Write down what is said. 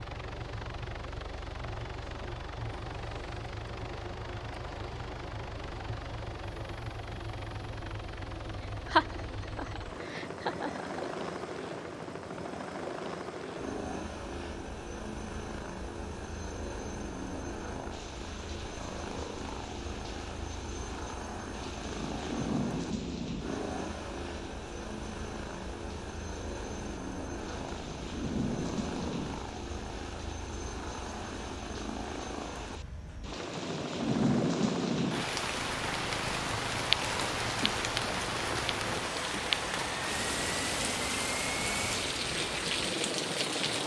(no speech)